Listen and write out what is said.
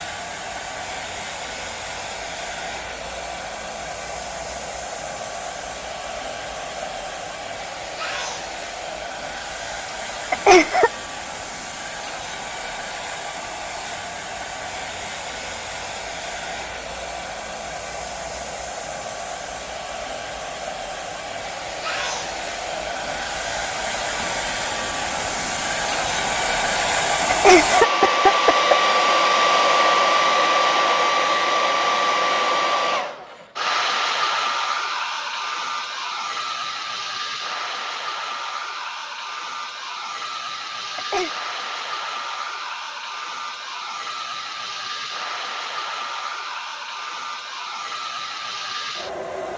(no speech)